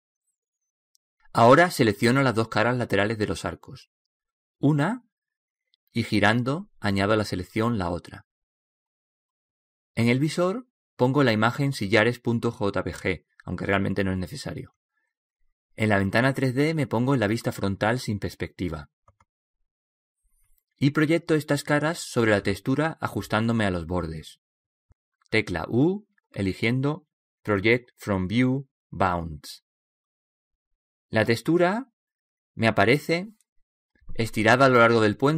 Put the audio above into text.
Ahora selecciono las dos caras laterales de los arcos, una, y girando añado a la selección la otra. En el visor pongo la imagen sillares.jpg, aunque realmente no es necesario. En la ventana 3D me pongo en la vista frontal sin perspectiva. Y proyecto estas caras sobre la textura ajustándome a los bordes. Tecla U, eligiendo Project from View Bounds. La textura me aparece estirada a lo largo del puente